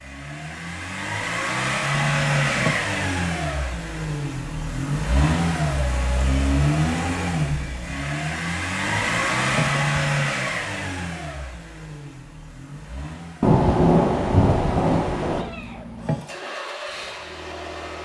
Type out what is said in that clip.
(no speech)